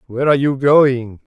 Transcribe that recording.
Where are you going?